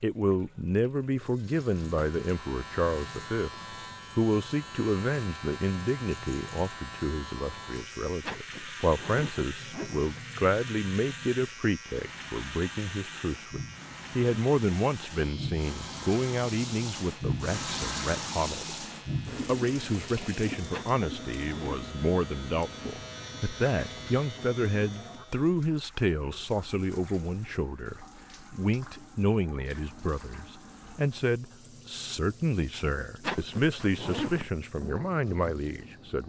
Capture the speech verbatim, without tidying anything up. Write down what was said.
It will never be forgiven by the Emperor Charles the Fifth, who will seek to avenge the indignity offered to his illustrious relative, while Francis will gladly make it a pretext for breaking his truce with him. He had more than once been seen going out evenings with the Rats of Rat Hollow, a race whose reputation for honesty was more than doubtful. At that, young Featherhead threw his tail saucily over one shoulder, winked knowingly at his brothers, and said, "Certainly, sir." "Dismiss these suspicions from your mind, my liege," said